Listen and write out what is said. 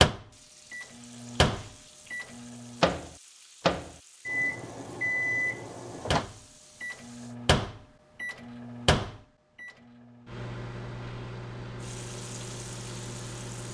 (no speech)